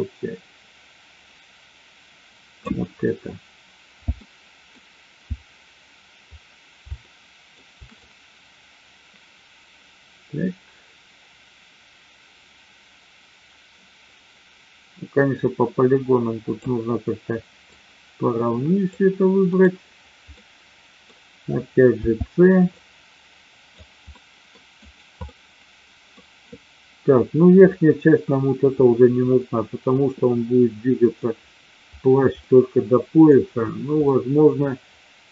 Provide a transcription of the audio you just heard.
взять. Вот это. Так. И, конечно, по полигонам тут нужно как-то поровнее все это выбрать. Опять же C. Так, ну верхняя часть нам вот это уже не нужна, потому что он будет двигаться плащ только до пояса. Ну, возможно,